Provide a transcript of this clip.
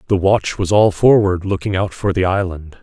The watch was all forward, looking out for the island.